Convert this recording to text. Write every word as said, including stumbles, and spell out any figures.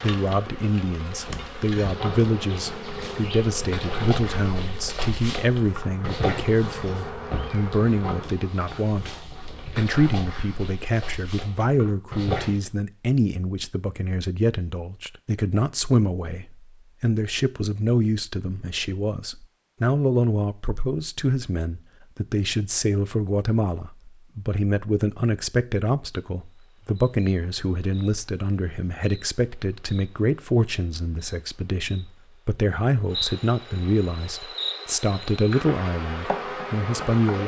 They robbed Indians. They robbed villages. They devastated little towns, taking everything that they cared for and burning what they did not want, and treating the people they captured with viler cruelties than any in which the buccaneers had yet indulged. They could not swim away, and their ship was of no use to them as she was. Now Lolonois proposed to his men that they should sail for Guatemala, but he met with an unexpected obstacle. The buccaneers who had enlisted under him had expected to make great fortunes in this expedition, but their high hopes had not been realized. Stopped at a little island near Hispaniola,